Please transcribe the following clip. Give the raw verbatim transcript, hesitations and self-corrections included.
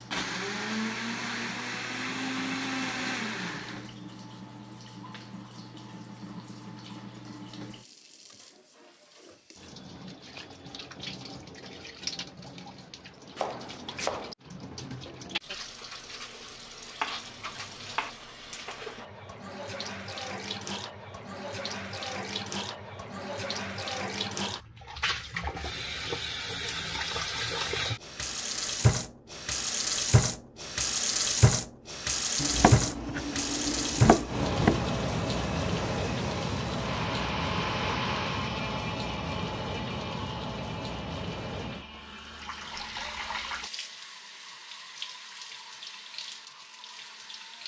(no speech)